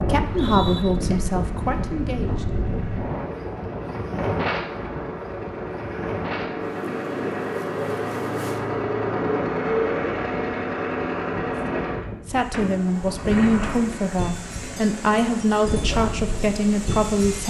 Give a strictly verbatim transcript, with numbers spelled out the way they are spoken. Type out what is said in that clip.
Captain Harvey holds himself quite engaged. Said to him and was bringing it home for her, and I have now the charge of getting it properly